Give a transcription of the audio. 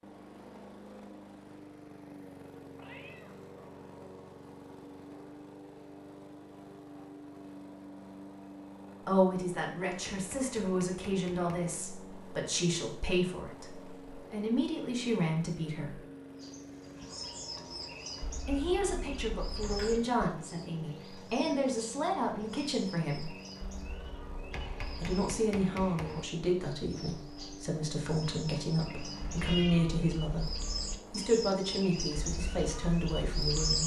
Oh, it is that wretch, her sister, who has occasioned all this, but she shall pay for it. And immediately she ran to beat her. And here's a picture book for William John, said Amy, and there's a sled out in the kitchen for him. I do not see any harm in what she did that evening, said Mr. Thornton, getting up and coming near to his mother. He stood by the chimney piece with his face turned away from the woman.